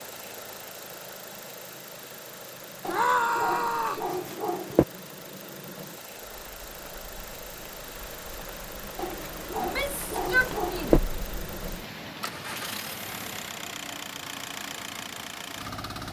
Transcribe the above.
(no speech)